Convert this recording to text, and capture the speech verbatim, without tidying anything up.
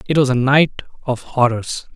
It was a night of horrors.